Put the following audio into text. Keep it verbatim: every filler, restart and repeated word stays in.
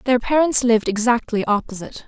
Their parents lived exactly opposite.